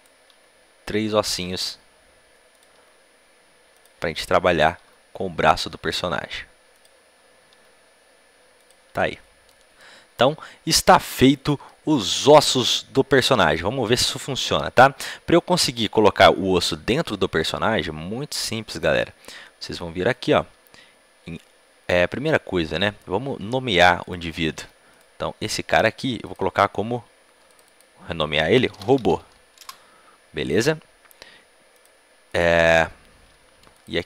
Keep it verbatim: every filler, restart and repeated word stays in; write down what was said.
três ossinhos pra gente trabalhar com o braço do personagem. Tá aí. Então, está feito os ossos do personagem. Vamos ver se isso funciona, tá? Para eu conseguir colocar o osso dentro do personagem, muito simples, galera. Vocês vão vir aqui, ó. Em, é, primeira coisa, né? Vamos nomear o indivíduo. Então, esse cara aqui, eu vou colocar como... renomear ele, robô. Beleza? É, e